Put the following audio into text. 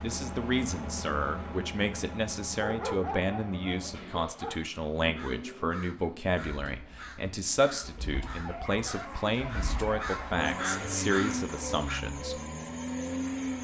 This is the reason, sir, which makes it necessary to abandon the use of constitutional language for a new vocabulary, and to substitute in the place of plain historical facts a series of assumptions.